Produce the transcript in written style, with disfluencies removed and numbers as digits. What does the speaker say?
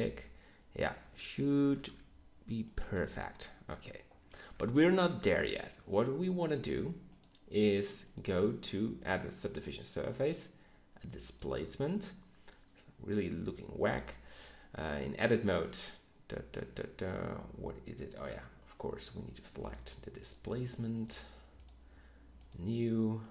Yeah, should be perfect. Okay, but we're not there yet. What we want to do is go to add a subdivision surface, a displacement, really looking whack. In edit mode, what is it? Oh yeah, of course we need to select the displacement, new,